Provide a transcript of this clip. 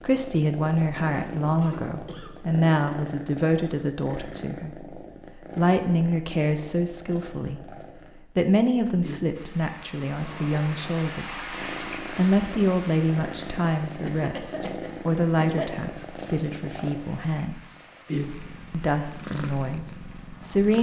Christie had won her heart long ago, and now was as devoted as a daughter to her, lightening her cares so skillfully that many of them slipped naturally onto the young shoulders and left the old lady much time for rest or the lighter tasks fitted for feeble hands. Dust and noise. Serene